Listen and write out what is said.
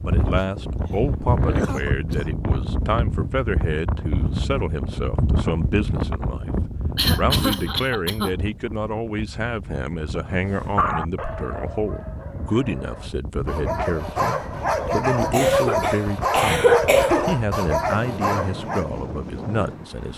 But at last, old Papa declared that it was time for Featherhead to settle himself to some business in life, roundly declaring that he could not always have him as a hanger-on in the paternal hole. Good enough, said Featherhead carelessly, but then he is so very tired. He hasn't an idea in his skull above his nuts and his